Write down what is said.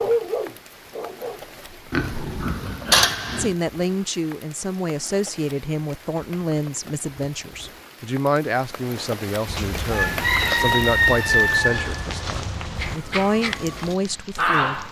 Seen that Ling Chu in some way associated him with Thornton Lynn's misadventures. Would you mind asking me something else in return? Something not quite so eccentric this time. Withdrawing it moist with fluid,